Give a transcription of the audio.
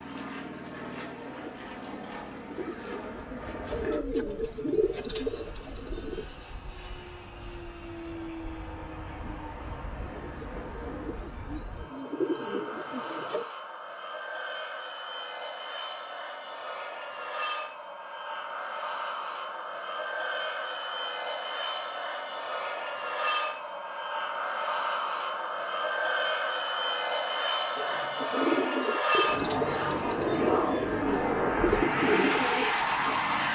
(no speech)